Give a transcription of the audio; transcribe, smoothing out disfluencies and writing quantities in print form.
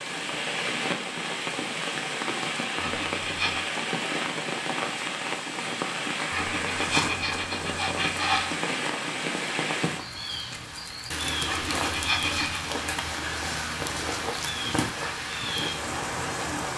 (no speech)